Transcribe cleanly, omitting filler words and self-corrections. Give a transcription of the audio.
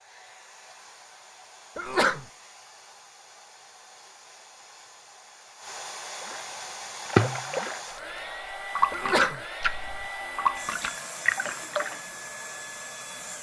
(no speech)